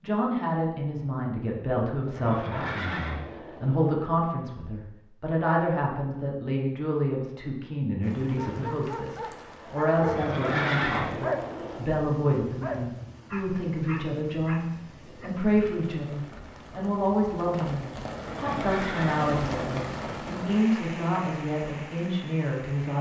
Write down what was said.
John had it in his mind to get Bell to himself to Uxmalden, and hold a conference with her; but it either happened that Lady Julia was too keen in her duties as a hostess, or else, as was more possible, Bell avoided the matter. "We will think of each other, John, and pray for each other, and will always love one another." What Bell's finality was, he knew, was not as yet an inch nearer to his